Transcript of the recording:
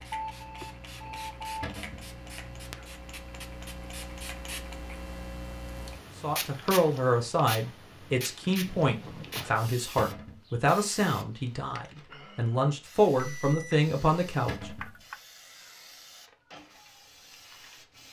Sought to hurl her aside. Its keen point found his heart. Without a sound, he died, and lunged forward from the thing upon the couch.